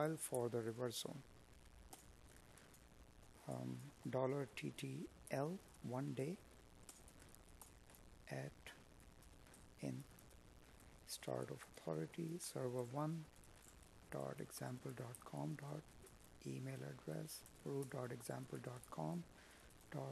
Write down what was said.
for the reverse zone. $TTL 1 day at in start of authority server1.example.com email address root.example.com